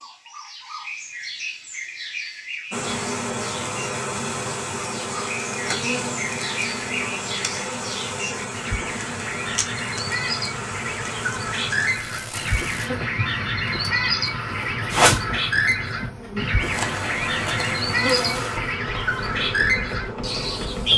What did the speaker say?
(no speech)